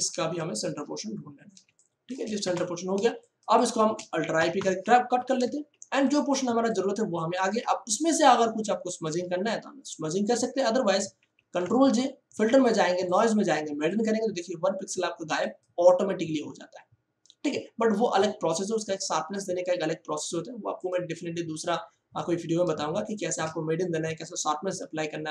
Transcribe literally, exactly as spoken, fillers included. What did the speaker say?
इसका भी हमें सेंटर पोर्शन ढूंढ लेना है, ठीक है। ये सेंटर पोर्शन हो गया। अब इसको हम अल्ट्रा आई पी करके कट कर लेते हैं एंड जो पोर्शन हमारा जरूरत है वो हमें आगे, अब उसमें से अगर कुछ आपको स्मजिंग करना है तो हम स्मजिंग कर सकते हैं, अदरवाइज कंट्रोल जे फिल्टर में जाएंगे, नॉइज में जाएंगे, मेडिन करेंगे तो देखिए वन पिक्सल आपका गायब ऑटोमेटिकली हो जाता है, ठीक है। बट वो अलग प्रोसेस है, उसका एक शार्पनेस देने का एक अलग प्रोसेस होता है, वो आपको मैं डेफिनेटली दूसरा कोई वीडियो में बताऊंगा कि कैसे आपको मेडिन देना है, कैसे शार्पनेस अप्लाई करना है।